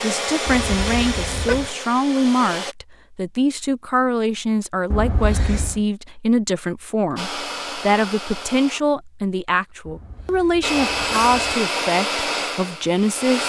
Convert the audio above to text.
This difference in rank is so strongly marked that these two correlations are likewise conceived in a different form, that of the potential and the actual. The relation of cause to effect, of genesis